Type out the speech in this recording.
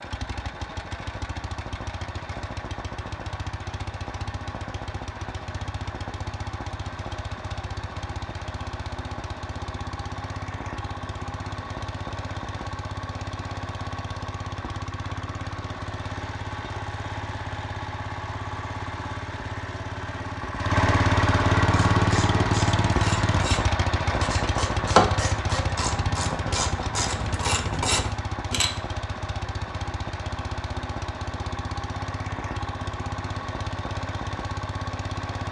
(no speech)